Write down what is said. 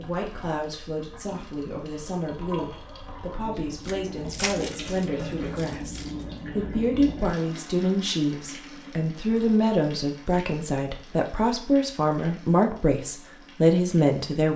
White clouds floated softly over the summer blue. The poppies blazed in scarlet splendor through the grass. The bearded barley stood in sheaves, and through the meadows of Brackenside that prosperous farmer, Mark Brace, led his men to their